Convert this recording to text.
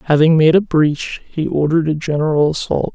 Having made a breach, he ordered a general assault.